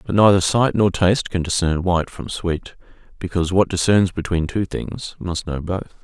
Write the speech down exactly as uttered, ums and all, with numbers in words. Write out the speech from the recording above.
But neither sight nor taste can discern white from sweet, because what discerns between two things must know both.